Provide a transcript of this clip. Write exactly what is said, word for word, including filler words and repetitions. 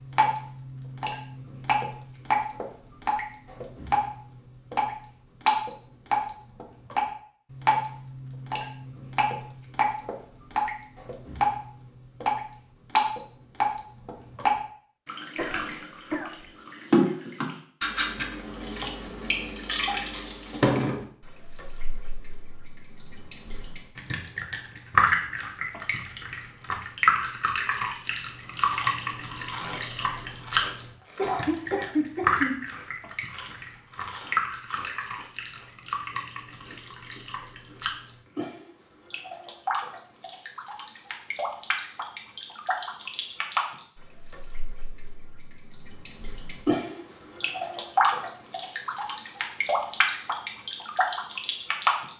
(no speech)